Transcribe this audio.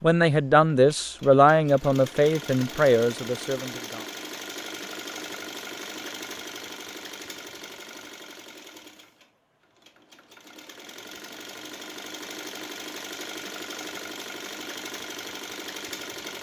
When they had done this, relying upon the faith and prayers of the servants of God.